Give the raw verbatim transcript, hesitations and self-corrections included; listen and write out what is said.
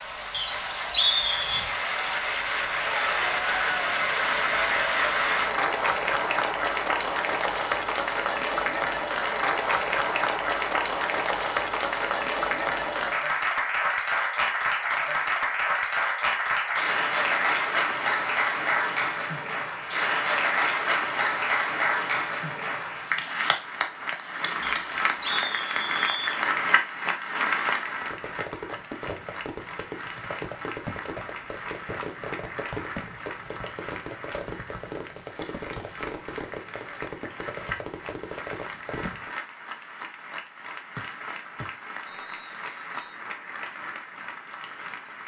(no speech)